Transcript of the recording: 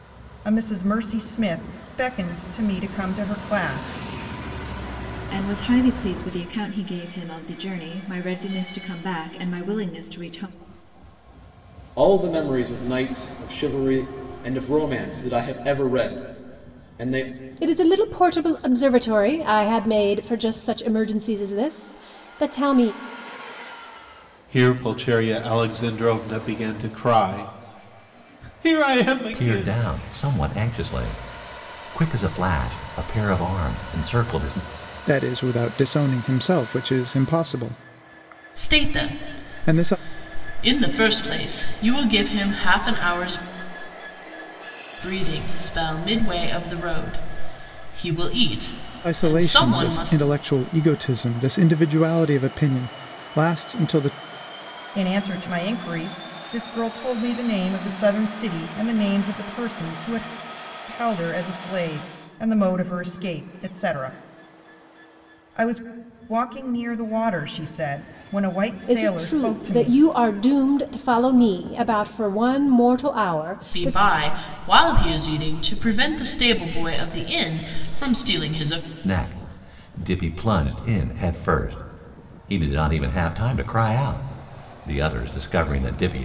A Mrs. Mercy Smith beckoned to me to come to her class, and was highly pleased with the account he gave him of the journey, my readiness to come back, and my willingness to reach home. All the memories of knights, of chivalry, and of romance that I have ever read, and they... It is a little portable observatory I had made for just such emergencies as this. But tell me... Here Pulcheria Alexandrovna began to cry. Here I am again! Peered down, somewhat anxiously. Quick as a flash, a pair of arms encircled his... That is, without disowning himself, which is impossible. State them. And this... In the first place, you will give him half an hour's breathing spell midway of the road. He will eat. Isolation, this intellectual egotism, this individuality of opinion, lasts until the... In answer to my inquiries, this girl told me the name of the southern city and the names of the persons who had held her as a slave, and the mode of her escape, etc. I was walking near the water, she said, when a white sailor spoke to me. Is it true that you are doomed to follow me about for 1 mortal hour? By, while he is eating, to prevent the stable boy of the inn from stealing his... neck. Dippy plunged in head first. He did not even have time to cry out. The others, discovering that Dippy